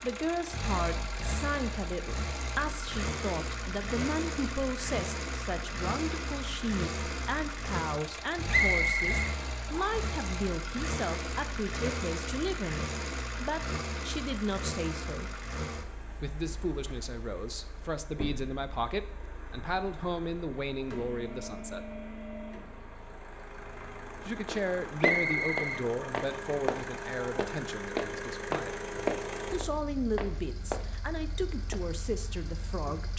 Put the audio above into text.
The girl's heart sank a little as she thought that the man who possessed such wonderful sheep and cows and horses might have built himself a prettier place to live in. But she did not say so. With this foolishness I rose, thrust the beads into my pocket, and paddled home in the waning glory of the sunset. She took a chair near the open door and bent forward with an air of attention that was disquieting. It was all in little bits, and I took it to our sister the frog